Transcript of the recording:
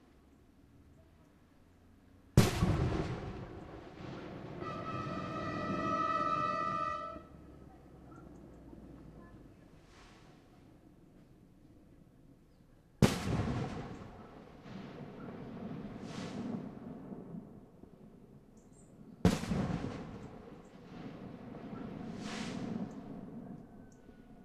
(no speech)